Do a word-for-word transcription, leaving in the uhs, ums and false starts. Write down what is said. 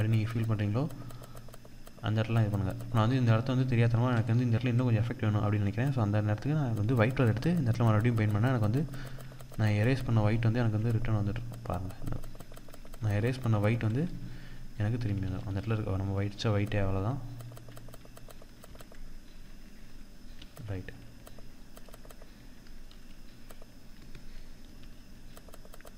நீங்கள் ஃபீல் பண்ணுறீங்களோ அந்த இடத்துல இது பண்ணுங்கள். நான் வந்து இந்த இடத்த வந்து தெரியாதனமாக எனக்கு வந்து இந்த இடத்துல இன்னும் கொஞ்சம் எஃபெக்ட் வேணும் அப்படின்னு நினைக்கிறேன். ஸோ அந்த நேரத்துக்கு நான் வந்து ஒயிட் கலர் எடுத்து இந்த இடத்துல மறுபடியும் பெயிண்ட் பண்ணேன். எனக்கு வந்து நான் எரேஸ் பண்ண ஒயிட் வந்து எனக்கு வந்து ரிட்டர்ன் வந்துட்டு பாருங்கள். நான் எரேஸ் பண்ண ஒயிட் வந்து எனக்கு திரும்பி வந்துடும். அந்த இடத்துல இருக்க நம்ம ஒயிட்ஸா ஒயிட்டே அவ்வளோதான். ரைட்